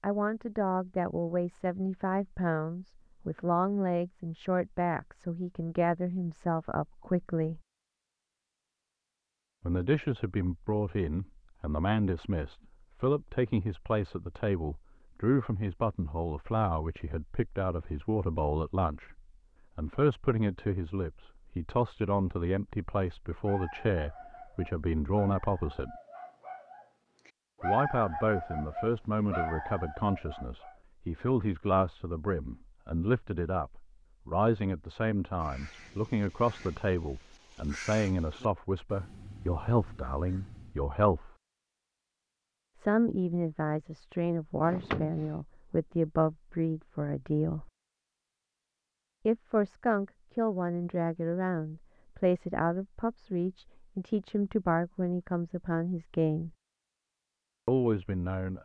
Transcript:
I want a dog that will weigh 75 pounds, with long legs and short back so he can gather himself up quickly. When the dishes had been brought in and the man dismissed, Philip, taking his place at the table, drew from his buttonhole a flower which he had picked out of his water bowl at lunch, and first putting it to his lips, he tossed it on to the empty place before the chair which had been drawn up opposite. To wipe out both in the first moment of recovered consciousness, he filled his glass to the brim and lifted it up, rising at the same time, looking across the table and saying in a soft whisper, "Your health, darling, your health." Some even advise a strain of water spaniel with the above breed for a deal. If for skunk, kill one and drag it around. Place it out of pup's reach and teach him to bark when he comes upon his game. Always been known